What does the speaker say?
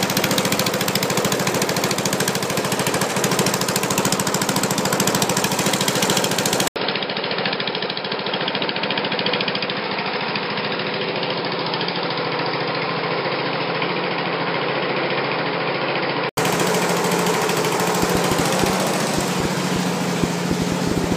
(no speech)